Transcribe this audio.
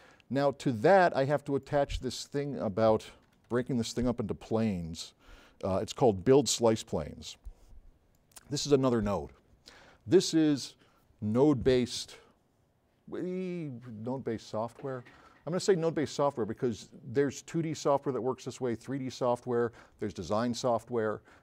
Now to that, I have to attach this thing about breaking this thing up into planes. It's called build slice planes. This is another node. This is node-based software. I'm going to say node-based software because there's 2D software that works this way, 3D software, there's design software.